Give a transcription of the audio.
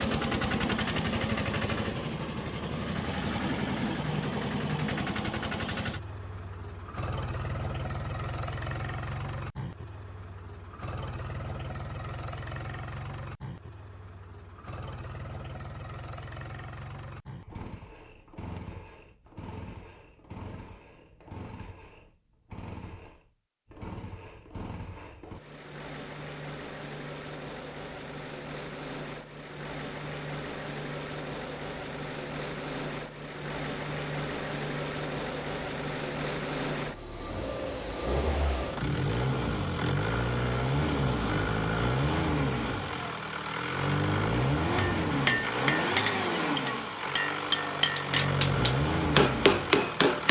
(no speech)